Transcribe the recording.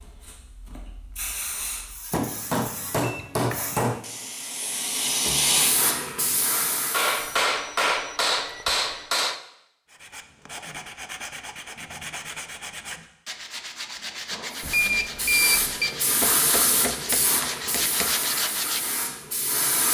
(no speech)